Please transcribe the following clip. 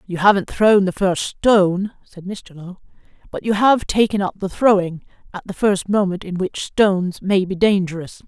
"You haven't thrown the first stone," said Mr. Low, "but you have taken up the throwing at the first moment in which stones may be dangerous."